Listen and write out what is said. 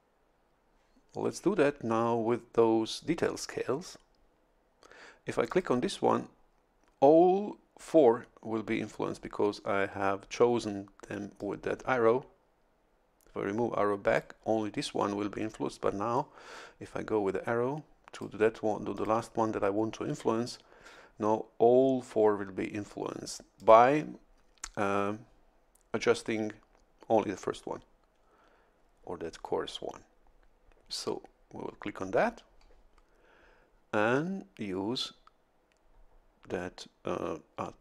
Let's do that now with those detail scales. If I click on this one, all 4 will be influenced because I have chosen them with that arrow. If I remove arrow back, only this one will be influenced, but now if I go with the arrow to that one, to the last one that I want to influence, now all 4 will be influenced by adjusting only the first one, or that coarse one. So we will click on that and use that